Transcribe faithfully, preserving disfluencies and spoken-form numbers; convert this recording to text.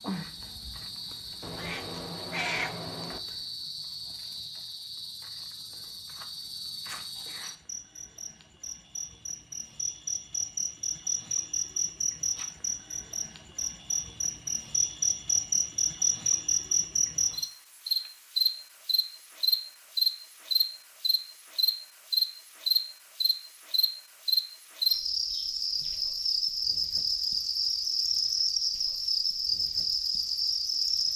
(no speech)